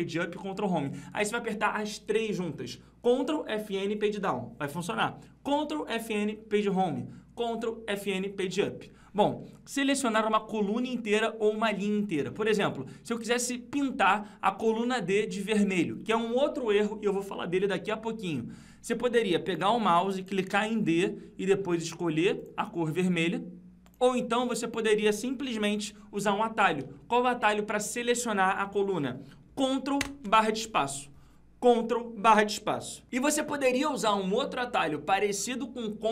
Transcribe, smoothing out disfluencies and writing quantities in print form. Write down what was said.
page up, Ctrl Home. Aí você vai apertar as 3 juntas. Ctrl FN page down. Vai funcionar. Ctrl FN page home. Ctrl FN page up. Bom, selecionar uma coluna inteira ou uma linha inteira. Por exemplo, se eu quisesse pintar a coluna D de vermelho, que é um outro erro e eu vou falar dele daqui a pouquinho. Você poderia pegar o mouse, clicar em D e depois escolher a cor vermelha. Ou então você poderia simplesmente usar um atalho. Qual o atalho para selecionar a coluna? Ctrl barra de espaço. Ctrl barra de espaço. E você poderia usar um outro atalho parecido com